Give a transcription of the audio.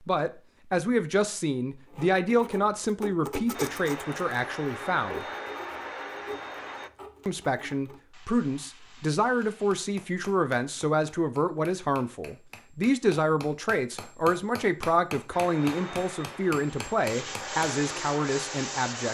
But, as we have just seen, the ideal cannot simply repeat the traits which are actually found. Circumspection, prudence, desire to foresee future events so as to avert what is harmful. These desirable traits are as much a product of calling the impulse of fear into play as is cowardice and abject